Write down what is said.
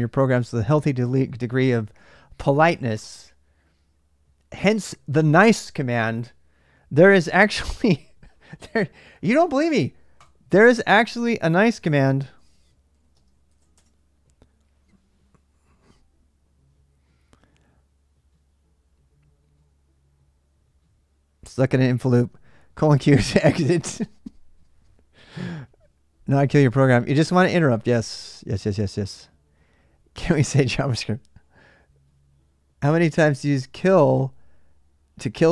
your programs with a healthy degree of politeness. Hence the nice command. There is actually, you don't believe me, there is actually a nice command. Stuck in an info loop, :Q to exit. Not kill your program. You just want to interrupt. Yes. Can we say JavaScript? How many times do you use kill to kill